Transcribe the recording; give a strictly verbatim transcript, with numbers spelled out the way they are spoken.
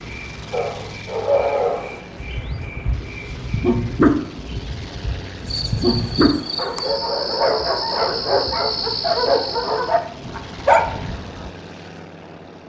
(no speech)